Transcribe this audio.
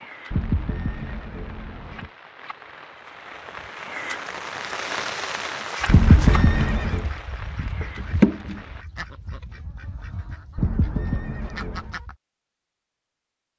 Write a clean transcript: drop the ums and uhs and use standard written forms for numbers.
(no speech)